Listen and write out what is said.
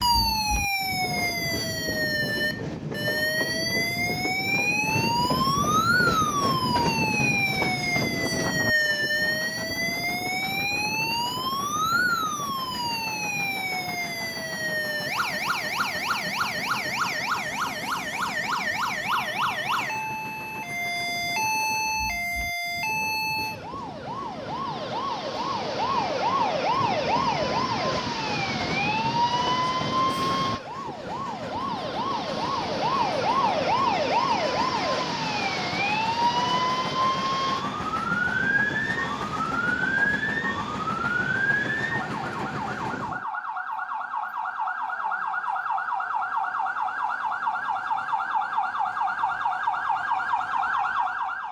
(no speech)